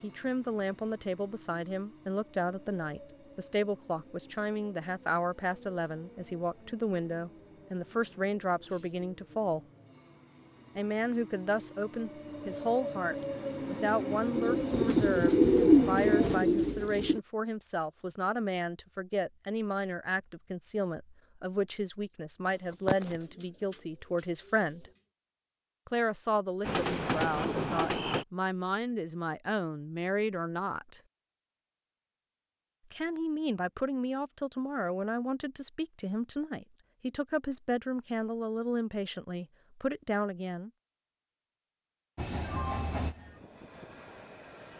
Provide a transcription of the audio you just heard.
He trimmed the lamp on the table beside him and looked out at the night. The stable clock was chiming the half-hour past 11 as he walked to the window, and the first raindrops were beginning to fall. A man who could thus open his whole heart, without one lurking reserve inspired by consideration for himself, was not a man to forget any minor act of concealment of which his weakness might have led him to be guilty toward his friend. Clara saw the lift of his brows and thought, "My mind is my own, married or not. Can he mean by putting me off till tomorrow when I wanted to speak to him tonight?" He took up his bedroom candle a little impatiently, put it down again,